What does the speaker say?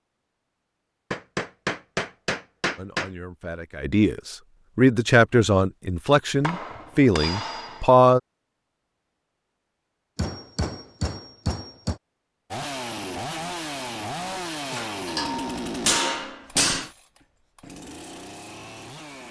On your emphatic ideas. Read the chapters on inflection, feeling, pause.